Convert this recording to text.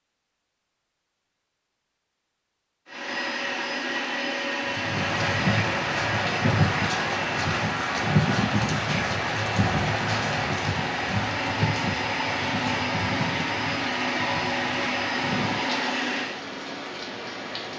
(no speech)